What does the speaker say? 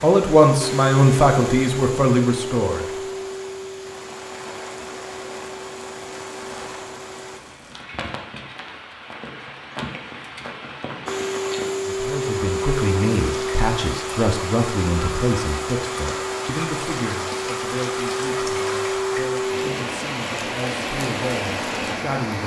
All at once my own faculties were fully restored. Repairs had been quickly made, patches thrust roughly into place and fixed there, giving the figures of the shadowy